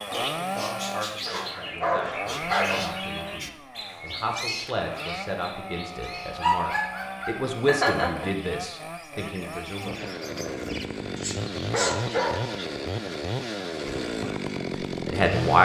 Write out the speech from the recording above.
and hostile sledge was set up against it as a mark. It was wisdom who did this, thinking presumably. It had wire.